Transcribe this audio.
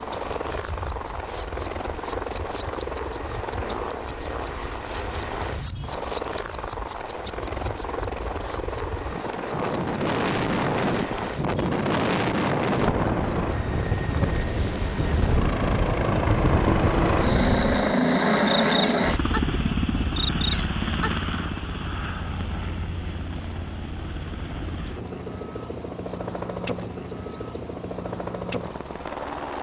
(no speech)